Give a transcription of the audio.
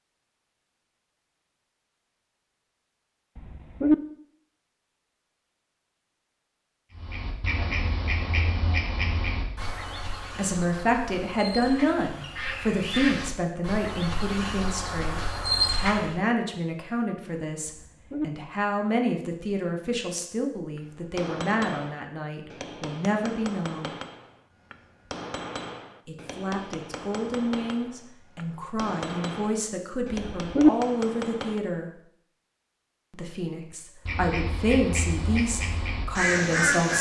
As a matter of fact, it had done none, for the fiend spent the night in putting things straight. How the management accounted for this, and how many of the theater officials still believed that they were mad on that night, will never be known. It flapped its golden wings and cried in a voice that could be heard all over the theater. The Phoenix, I would fain see these, calling themselves